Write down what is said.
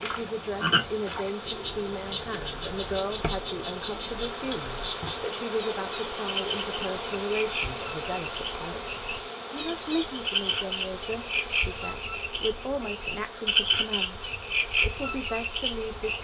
It was addressed in a dainty female hand, and the girl had the uncomfortable feeling that she was about to pry into personal relations of a delicate kind. "You must listen to me, John Wilson," he said, with almost an accent of command. "It will be best to leave this